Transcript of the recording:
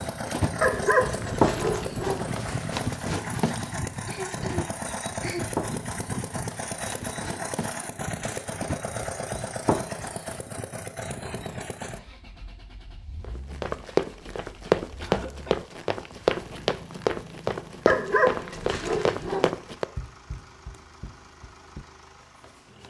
(no speech)